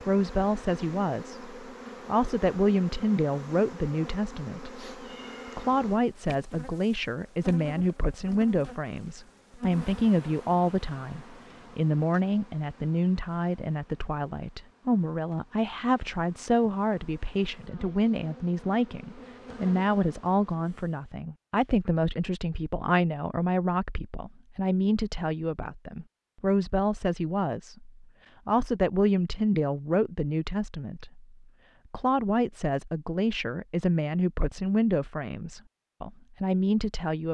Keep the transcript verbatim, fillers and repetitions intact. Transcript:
Rosebell says he was. Also that William Tyndale wrote the New Testament. Claude White says a glacier is a man who puts in window frames. I am thinking of you all the time, in the morning and at the noontide and at the twilight. Oh, Marilla, I have tried so hard to be patient and to win Anthony's liking, and now it has all gone for nothing. I think the most interesting people I know are my rock people, and I mean to tell you about them. Rosebell says he was. Also that William Tyndale wrote the New Testament. Claude White says a glacier is a man who puts in window frames, and I mean to tell you